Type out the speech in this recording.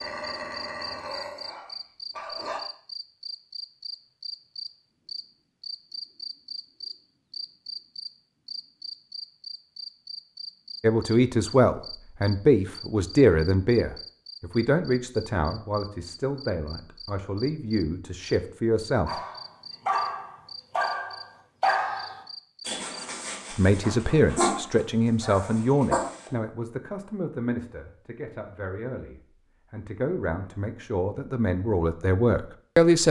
Able to eat as well, and beef was dearer than beer. If we don't reach the town while it is still daylight, I shall leave you to shift for yourself. Made his appearance, stretching himself and yawning. Now it was the custom of the minister to get up very early, and to go round to make sure that the men were all at their work.